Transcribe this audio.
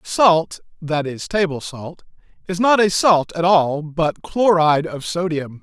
Salt, that is table salt, is not a salt at all, but chloride of sodium.